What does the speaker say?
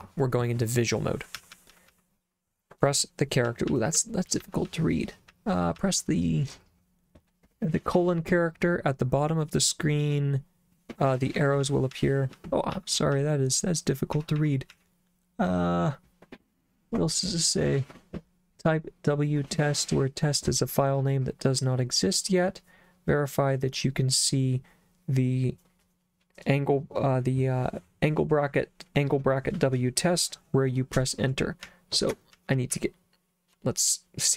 we're going into visual mode. Press the character. Ooh, that's difficult to read. Press the colon character at the bottom of the screen. The arrows will appear. Oh, I'm sorry, that's difficult to read. What else does it say? Type wtest, where test is a file name that does not exist yet. Verify that you can see the angle bracket wtest where you press enter. So I need to get, let's see